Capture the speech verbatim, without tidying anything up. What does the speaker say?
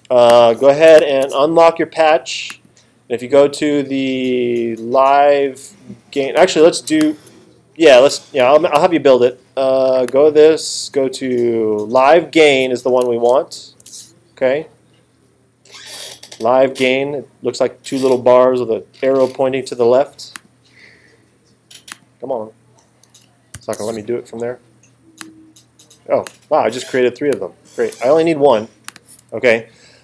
uh, go ahead and unlock your patch. If you go to the live game, actually, let's do, yeah, let's, yeah, I'll, I'll have you build it. Uh, go to this, go to live gain is the one we want. Okay. Live gain. It looks like two little bars with an arrow pointing to the left. Come on. It's not gonna let me do it from there. Oh, wow! I just created three of them. Great. I only need one. Okay.